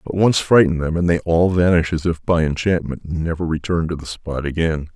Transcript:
but once frighten them and they all vanish as if by enchantment and never return to the spot again.